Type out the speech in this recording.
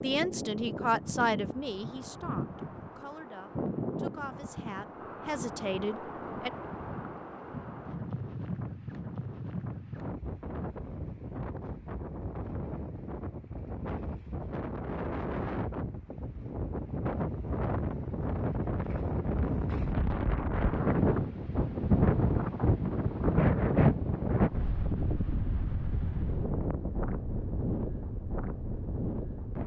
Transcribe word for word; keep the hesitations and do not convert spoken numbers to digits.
The instant he caught sight of me he stopped, colored up, took off his hat, hesitated, and